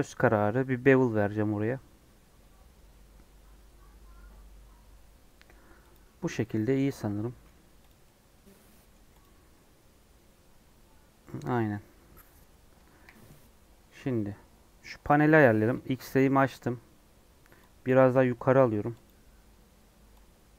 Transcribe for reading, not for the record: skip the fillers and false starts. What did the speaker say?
Göz kararı bir bevel vereceğim oraya. Bu şekilde iyi sanırım. Aynen. Şimdi şu paneli ayarlayalım. X-ray'imi açtım. Biraz daha yukarı alıyorum.